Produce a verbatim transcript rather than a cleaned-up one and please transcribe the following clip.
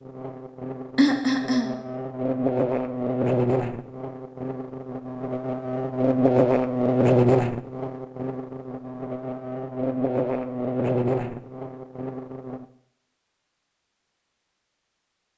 (no speech)